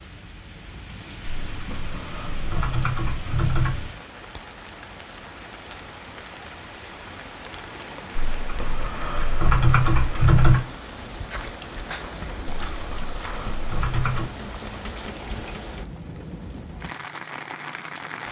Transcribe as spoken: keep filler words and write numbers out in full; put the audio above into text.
(no speech)